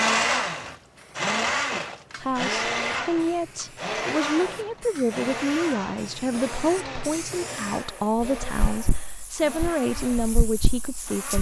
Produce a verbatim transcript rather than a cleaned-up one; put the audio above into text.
house, and yet was looking at the river with new eyes to have the poet pointing out all the towns, seven or eight in number which he could see from